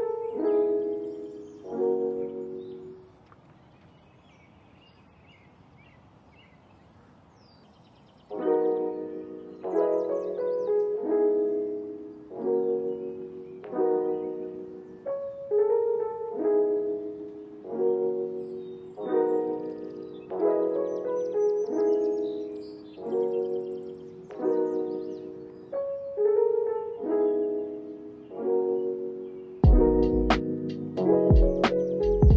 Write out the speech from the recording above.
(no speech)